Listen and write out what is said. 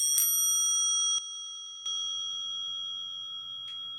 (no speech)